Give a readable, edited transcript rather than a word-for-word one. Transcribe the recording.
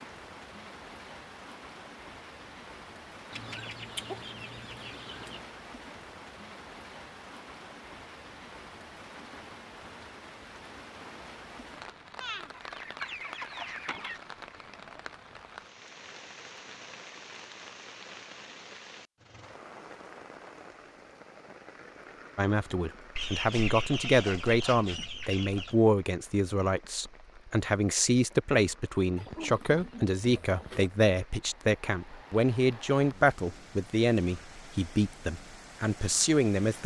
Time afterward, and having gotten together a great army, they made war against the Israelites. And having seized the place between Shochoh and Azekah, they there pitched their camp. When he had joined battle with the enemy, he beat them, and pursuing them as